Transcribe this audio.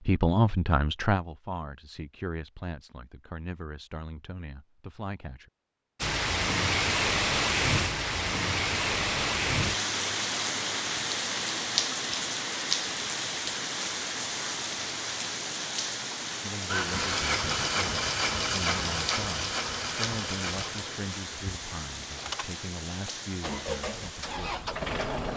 People oftentimes travel far to see curious plants like the carnivorous Darlingtonia, the flycatcher. Generally being left with fringes through the pines as if taking the last view of their precious work.